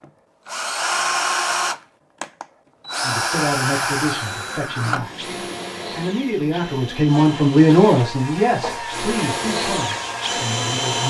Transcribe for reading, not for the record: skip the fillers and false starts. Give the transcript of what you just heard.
Put out an expedition to fetch him back. And immediately afterwards came one from Leonora saying, yes, please, do come.